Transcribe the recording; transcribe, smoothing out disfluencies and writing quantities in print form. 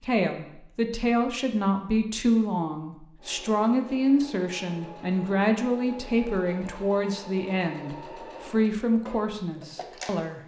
Tail. The tail should not be too long, strong at the insertion and gradually tapering towards the end, free from coarseness. Color.